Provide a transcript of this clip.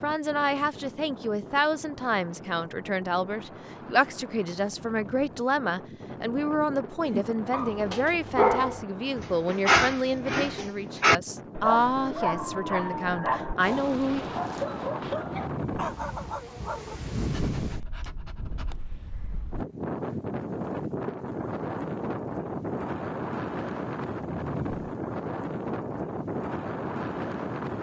Franz and I have to thank you 1,000 times, Count, returned Albert. You extricated us from a great dilemma, and we were on the point of inventing a very fantastic vehicle when your friendly invitation reached us. Ah, yes, returned the Count. I know who...